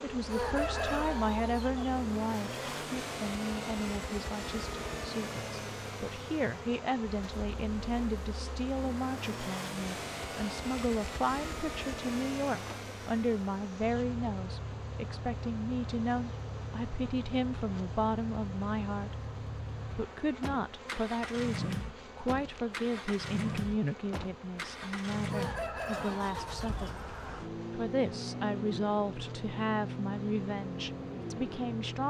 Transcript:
It was the first time I had ever known why treat any of his artistic pursuits. But here he evidently intended to steal a march upon me and smuggle a fine picture to New York under my very nose, expecting me to know I pitied him from the bottom of my heart, but could not, for that reason, quite forgive his incommunicativeness in the matter of the Last Supper. For this I resolved to have my revenge. It became strong.